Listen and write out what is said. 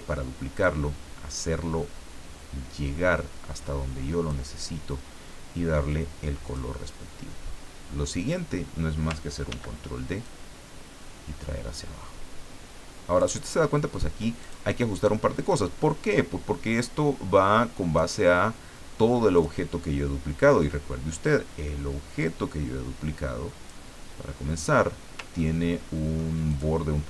para duplicarlo, hacerlo llegar hasta donde yo lo necesito y darle el color respectivo. Lo siguiente no es más que hacer un control D y traer hacia abajo. Ahora, si usted se da cuenta, pues aquí hay que ajustar un par de cosas. ¿Por qué? Pues porque esto va con base a todo el objeto que yo he duplicado. Y recuerde usted, el objeto que yo he duplicado, para comenzar, tiene un borde un